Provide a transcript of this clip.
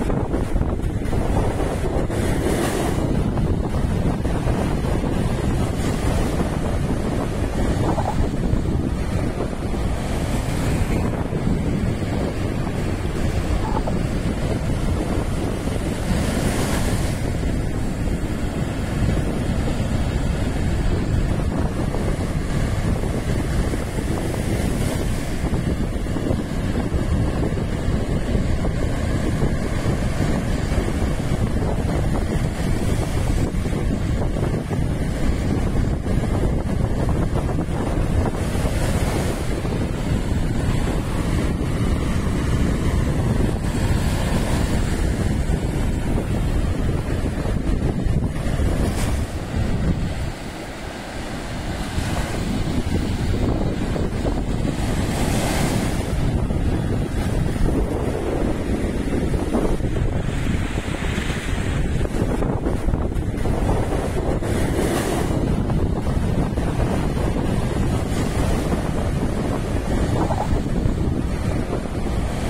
(no speech)